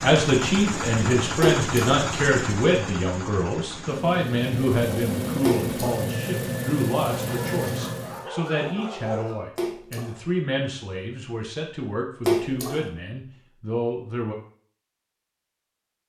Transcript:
As the chief and his friends did not care to wed the young girls, the 5 men who had been the crew of Paul's ship drew lots for choice, so that each had a wife. And the 3 men slaves were set to work for the 2 good men, though there were